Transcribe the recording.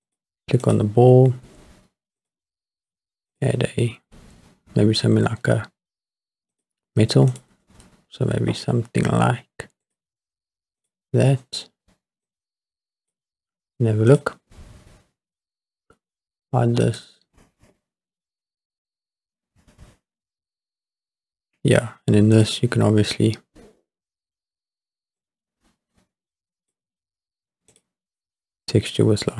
click on the ball, add maybe something like a metal, so maybe something like that, and have a look. Hide this, yeah, and in this you can obviously texture with like